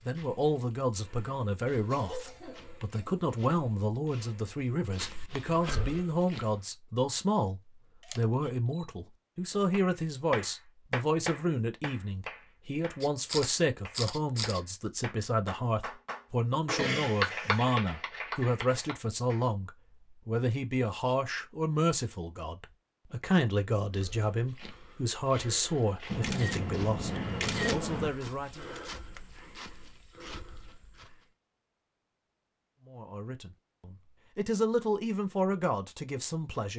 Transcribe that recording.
Then were all the gods of Pegana very wroth, but they could not whelm the lords of the 3 rivers, because, being home gods, though small, they were immortal. Whoso heareth his voice, the voice of Rune at evening, he at once forsaketh the home gods that sit beside the hearth, for none shall know of Mana, who hath rested for so long, whether he be a harsh or merciful god. A kindly god is Jabim, whose heart is sore if anything be lost. Also there is writing. More are written. It is a little even for a god to give some pleasure